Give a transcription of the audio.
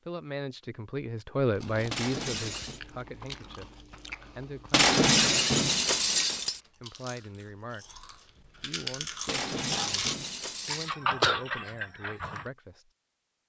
Philip managed to complete his toilet by the use of his pocket handkerchief, and the cleanliness implied in the remark, "You won't stay for long." He went into the open air to wait for breakfast.